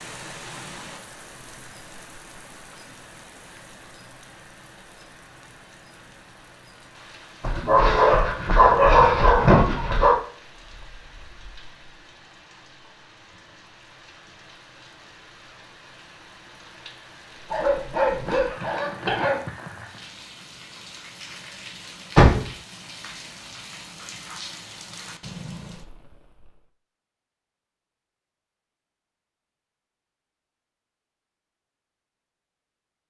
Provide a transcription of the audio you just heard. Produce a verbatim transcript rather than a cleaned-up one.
(no speech)